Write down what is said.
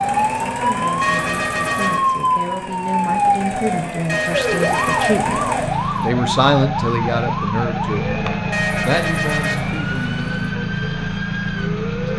There will be no market improvement during the first days of the treatment. They were silent till he got up the nerve to it. That